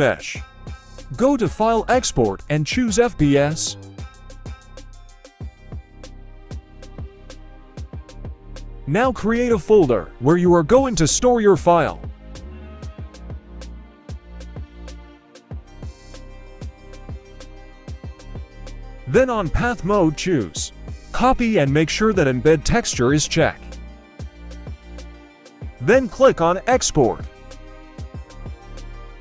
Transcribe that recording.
Mesh. Go to File Export and choose FPS. Now create a folder where you are going to store your file. Then on Path Mode choose Copy and make sure that Embed Texture is checked. Then click on Export.